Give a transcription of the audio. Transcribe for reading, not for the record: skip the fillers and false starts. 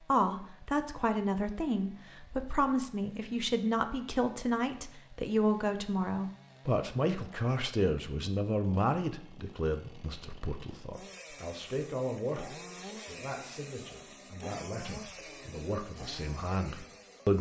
"Ah, that's quite another thing. But promise me, if you should not be killed tonight, that you will go tomorrow." "But Michael Carstairs was never married," declared Mr. Portlethorpe. "I'll stake all I'm worth that that signature and that letter are the work of the same hand."